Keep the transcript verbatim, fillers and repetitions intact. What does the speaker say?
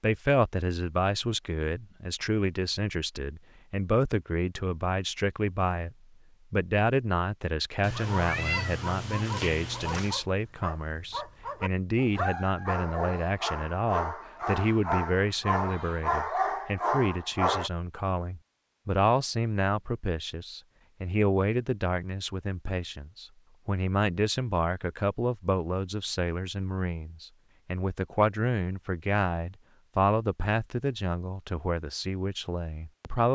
They felt that his advice was good, as truly disinterested, and both agreed to abide strictly by it, but doubted not that as Captain Rattlin had not been engaged in any slave commerce, and indeed had not been in the late action at all, that he would be very soon liberated, and free to choose his own calling. But all seemed now propitious, and he awaited the darkness with impatience, when he might disembark a couple of boatloads of sailors and marines, and with the quadroon for guide, follow the path through the jungle to where the Sea Witch lay.